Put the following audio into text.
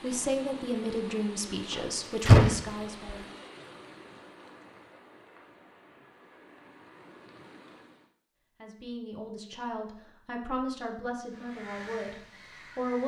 We say that the omitted dream speeches, which were disguised by as being the oldest child, I promised our Blessed Mother I would, or